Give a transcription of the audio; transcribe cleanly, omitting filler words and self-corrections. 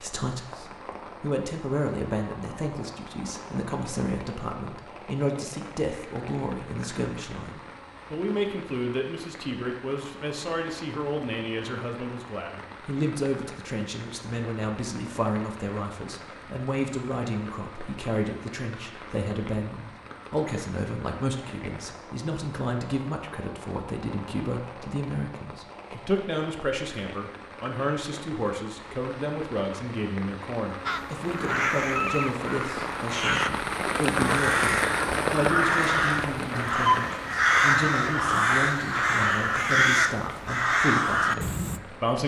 His Titans, who had temporarily abandoned their thankless duties in the Commissariat Department in order to seek death or glory in the skirmish line. But we may conclude that Mrs. Tebrick was as sorry to see her old nanny as her husband was glad. He limped over to the trench in which the men were now busily firing off their rifles, and waved a riding crop he carried at the trench they had abandoned. Old Casanova, like most Cubans, is not inclined to give much credit for what they did in Cuba to the Americans. He took down his precious hamper, unharnessed his 2 horses, covered them with rugs, and gave them their corn. If we could recover General for this, it would be worth it. My administration came to Indian French, and General Wilson, the only command of the Federal staff, and 3 parts of it. Bouncing